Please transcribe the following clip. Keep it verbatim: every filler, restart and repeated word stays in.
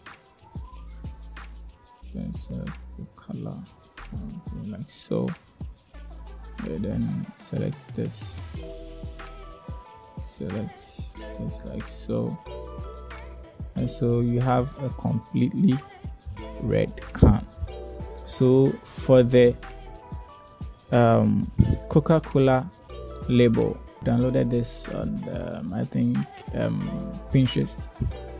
Insert the color okay, like so, and then select this, select this like so, and so you have a completely red can. So for the um, Coca-Cola label, downloaded this on um, I think um, Pinterest.